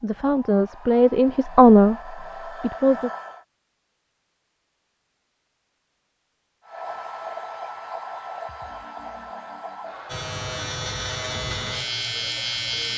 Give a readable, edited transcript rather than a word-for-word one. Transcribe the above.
The fountains played in his honor. It was the